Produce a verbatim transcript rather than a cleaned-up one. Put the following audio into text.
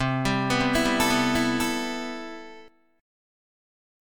(no speech)